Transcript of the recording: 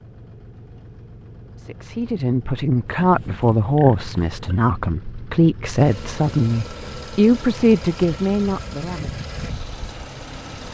Succeeded in putting the cart before the horse, Mr. Narkom. Cleek said suddenly. You proceed to give me, not the rabbit.